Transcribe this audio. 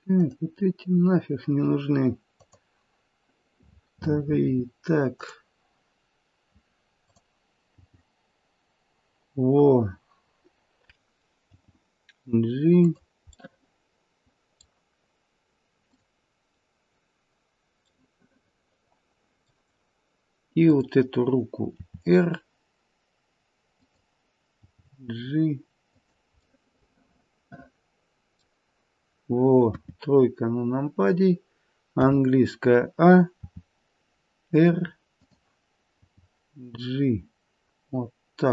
Вот эти нафиг не нужны. Вторые. Так. Во. G. И вот эту руку R. G. Во. Тройка на нампаде. Английская А. R. G. Вот так.